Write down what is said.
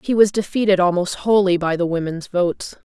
He was defeated almost wholly by the women's votes.